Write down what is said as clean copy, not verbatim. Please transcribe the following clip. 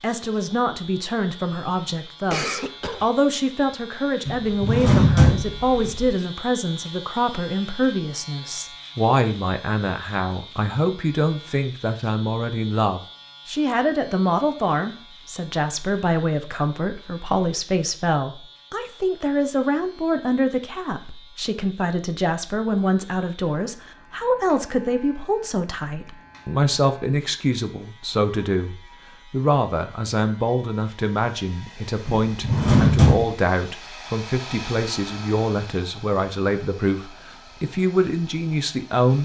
Esther was not to be turned from her object thus, although she felt her courage ebbing away from her as it always did in the presence of the proper imperviousness. Why, my Anna Howe, I hope you don't think that I'm already in love. She had it at the model farm, said Jasper by way of comfort, for Polly's face fell. I think there is a round board under the cap, she confided to Jasper when once out of doors. How else could they be pulled so tight? Myself inexcusable so to do. The rather, as I am bold enough to imagine it a point, out of all doubt, from 50 places in your letters where I to labour the proof, if you would ingeniously own